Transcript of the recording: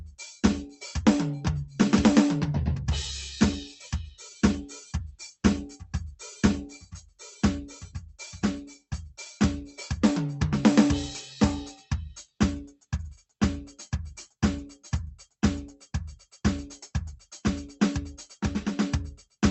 (no speech)